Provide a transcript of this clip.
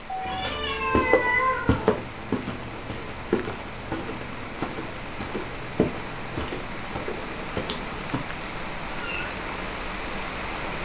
(no speech)